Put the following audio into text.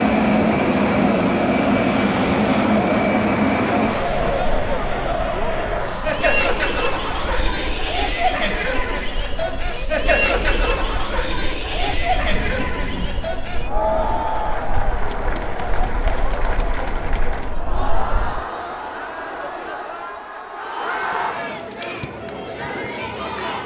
(no speech)